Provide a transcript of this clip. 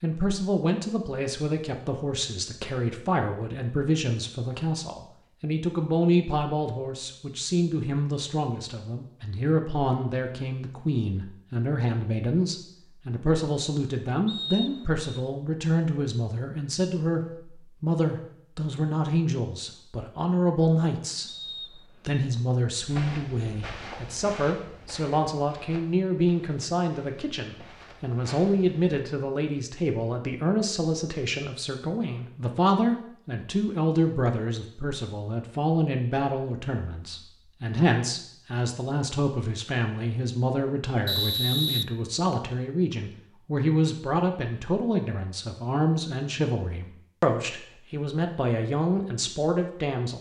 and Percival went to the place where they kept the horses that carried firewood and provisions for the castle. And he took a bony piebald horse, which seemed to him the strongest of them. And hereupon there came the queen and her handmaidens, and Percival saluted them. Then Percival returned to his mother and said to her, "Mother, those were not angels, but honorable knights." Then his mother swooned away. At supper, Sir Launcelot came near being consigned to the kitchen, and was only admitted to the ladies' table at the earnest solicitation of Sir Gawain. The father and 2 elder brothers of Percival had fallen in battle or tournaments, and hence, as the last hope of his family, his mother retired with him into a solitary region, where he was brought up in total ignorance of arms and chivalry. Approached, he was met by a young and sportive damsel,